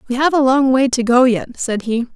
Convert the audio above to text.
"We have a long way to go yet," said he.